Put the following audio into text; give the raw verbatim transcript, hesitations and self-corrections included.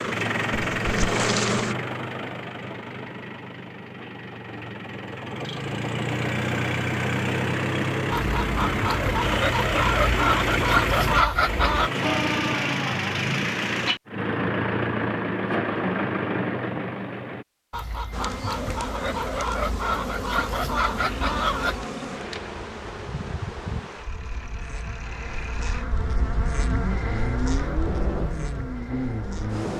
(no speech)